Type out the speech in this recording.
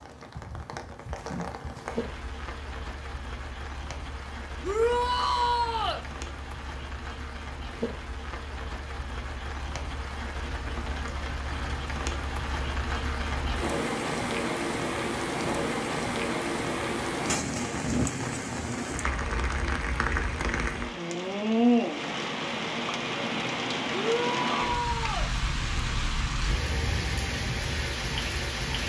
(no speech)